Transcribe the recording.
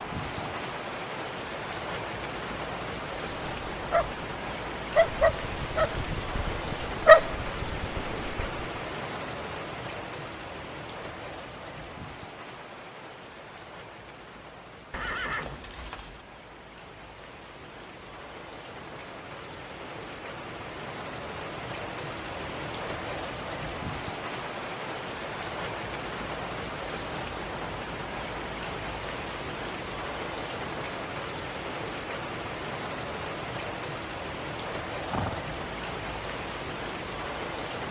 (no speech)